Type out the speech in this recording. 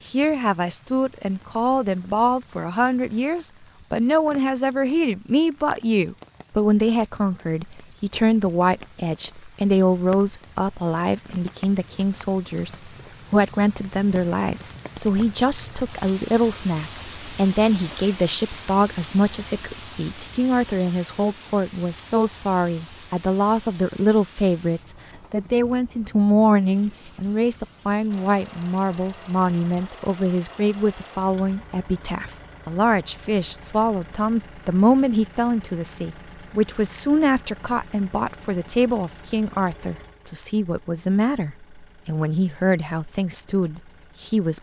Here have I stood and called and bawled for 100 years, but no one has ever heeded me but you." But when they had conquered, he turned the white edge, and they all rose up alive and became the King's soldiers, who had granted them their lives. So he just took a little snack, and then he gave the ship's dog as much as it could eat. King Arthur and his whole court were so sorry at the loss of their little favorite that they went into mourning and raised a fine white marble monument over his grave with the following epitaph: "A large fish swallowed Tom the moment he fell into the sea, which was soon after caught and brought for the table of King Arthur, to see what was the matter. And when he heard how things stood, he was